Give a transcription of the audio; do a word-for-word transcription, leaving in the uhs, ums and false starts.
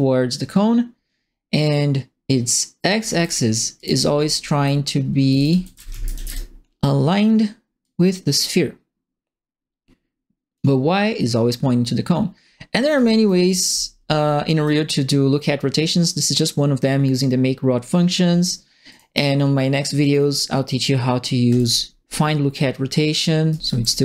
towards the cone, and its x-axis is always trying to be aligned with the sphere. But y is always pointing to the cone. And there are many ways uh, in Unreal to do look at rotations. This is just one of them using the make rod functions. And on my next videos, I'll teach you how to use find look at rotation. So it's still